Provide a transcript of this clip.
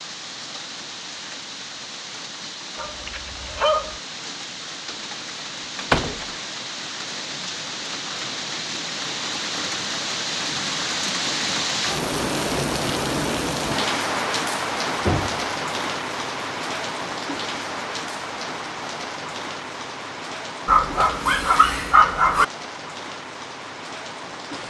(no speech)